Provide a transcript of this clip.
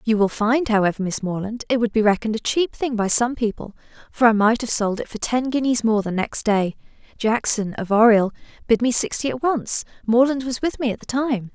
You will find, however, Miss Morland, it would be reckoned a cheap thing by some people, for I might have sold it for 10 guineas more the next day. Jackson, of Oriel, bid me 60 at once. Morland was with me at the time.